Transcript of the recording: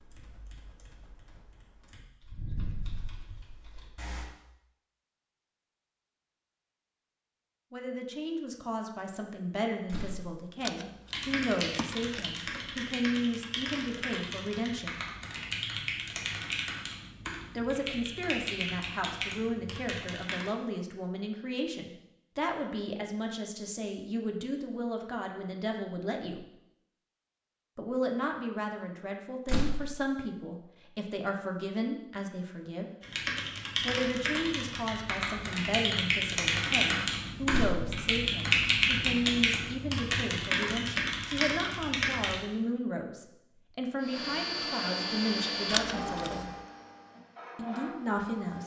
Whether the change was caused by something better than physical decay, who knows save him, who can use even decay for redemption? There was a conspiracy in that house to ruin the character of the loveliest woman in creation. That would be as much as to say you would do the will of God when the devil would let you. But will it not be rather a dreadful thing for some people if they are forgiven as they forgive? Whether the change was caused by something better than physical decay, who knows save him, who can use even decay for redemption? She had not gone far when the moon rose, and from behind the clouds diminished the darkness a little. Hindi Nothing else.